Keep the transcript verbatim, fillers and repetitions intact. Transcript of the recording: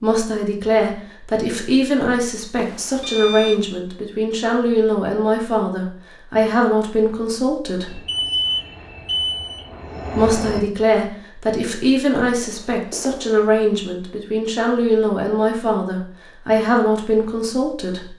Must I declare that if even I suspect such an arrangement between Chanlouineau and my father, I have not been consulted? Must I declare that if even I suspect such an arrangement between Chanlouineau and my father, I have not been consulted?